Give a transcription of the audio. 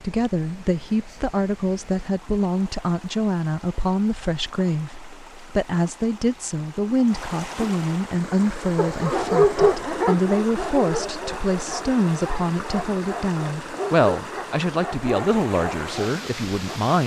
Together they heaped the articles that had belonged to Aunt Joanna upon the fresh grave, but as they did so the wind caught the linen and unfurled and flapped it, and they were forced to place stones upon it to hold it down. "Well, I should like to be a little larger, sir, if you wouldn't mind."